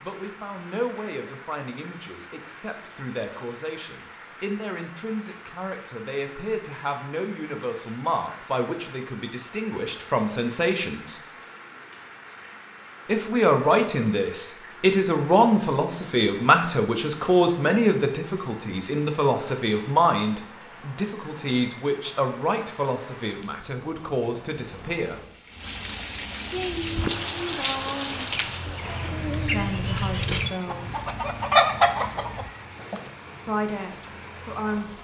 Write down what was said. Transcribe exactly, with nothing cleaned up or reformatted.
But we found no way of defining images except through their causation. In their intrinsic character, they appeared to have no universal mark by which they could be distinguished from sensations. If we are right in this, it is a wrong philosophy of matter which has caused many of the difficulties in the philosophy of mind, difficulties which a right philosophy of matter would cause to disappear. Stand in the house of bells. Cried out, her arms